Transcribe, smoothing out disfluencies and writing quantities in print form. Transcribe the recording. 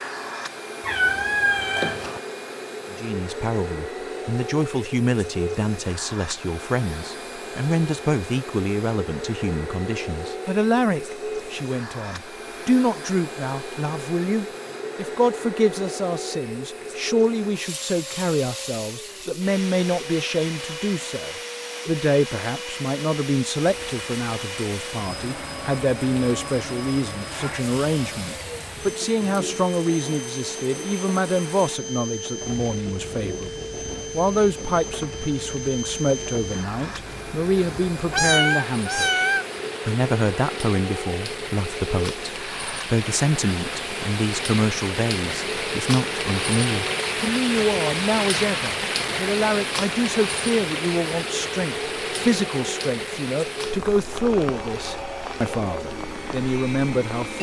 Genius parable, in the joyful humility of Dante's celestial friends, and renders both equally irrelevant to human conditions. But Alaric, she went on, do not droop now, love, will you? If God forgives us our sins, surely we should so carry ourselves that men may not be ashamed to do so. The day, perhaps, might not have been selected for an out-of-doors party had there been no special reason for such an arrangement. But seeing how strong a reason existed, even Madame Voss acknowledged that the morning was favourable. While those pipes of peace were being smoked overnight, Marie had been preparing the hamper. I never heard that poem before, laughed the poet, though the sentiment, in these commercial days, is not unfamiliar. To me you are, now as ever. But Alaric, I do so fear that you will want strength, physical strength, you know, to go through all this. My father. Then he remembered how